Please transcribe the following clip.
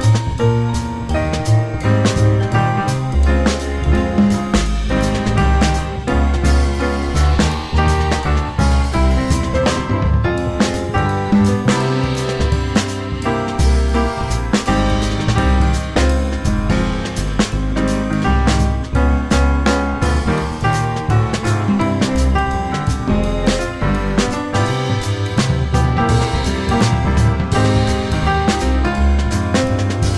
(no speech)